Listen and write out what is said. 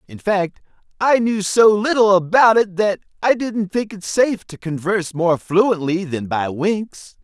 In fact, I knew so little about it that I didn't think it safe to converse more fluently than by winks.